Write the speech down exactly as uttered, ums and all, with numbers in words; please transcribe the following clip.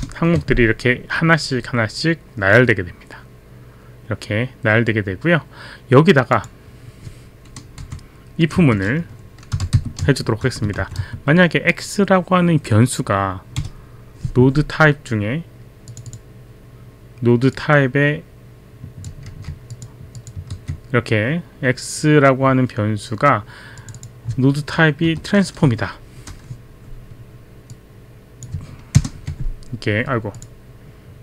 항목들이 이렇게 하나씩 하나씩 나열되게 됩니다. 이렇게 나열되게 되고요. 여기다가 if문을 해주도록 하겠습니다. 만약에 x라고 하는 변수가 노드 타입 중에 노드 타입에 이렇게 x라고 하는 변수가 노드 타입이 트랜스폼이다. 이렇게 아이고